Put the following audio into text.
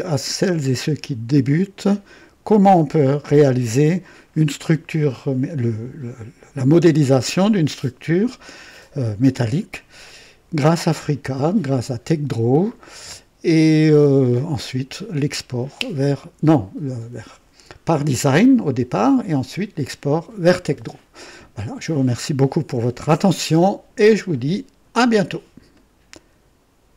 À celles et ceux qui débutent, comment on peut réaliser une structure, la modélisation d'une structure métallique grâce à FreeCAD, grâce à TechDraw, et ensuite l'export vers PartDesign au départ, et ensuite l'export vers TechDraw. Voilà, je vous remercie beaucoup pour votre attention et je vous dis à bientôt.